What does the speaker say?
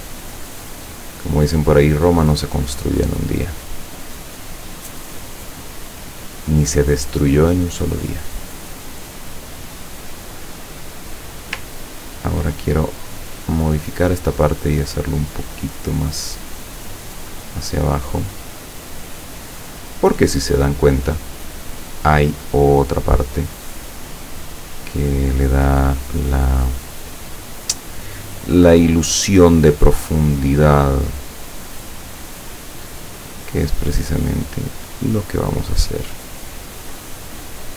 Como dicen por ahí, Roma no se construyó en un día, ni se destruyó en un solo día. Ahora quiero modificar esta parte y hacerlo un poquito más hacia abajo, porque si se dan cuenta hay otra parte que le da la ilusión de profundidad, que es precisamente lo que vamos a hacer.